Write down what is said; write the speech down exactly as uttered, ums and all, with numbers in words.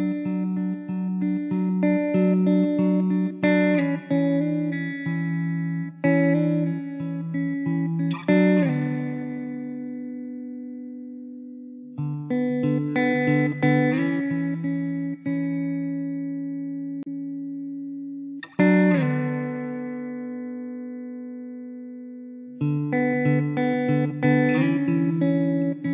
(no speech)